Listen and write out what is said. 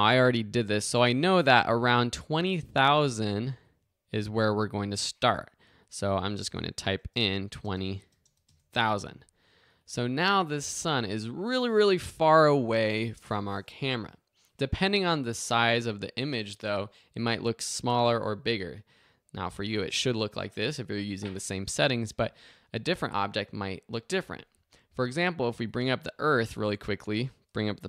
I already did this, so I know that around 20,000 is where we're going to start. So I'm just going to type in 20,000. So now this sun is really, really far away from our camera. Depending on the size of the image though, it might look smaller or bigger. Now for you, it should look like this if you're using the same settings, but a different object might look different. For example, if we bring up the Earth really quickly, bring up the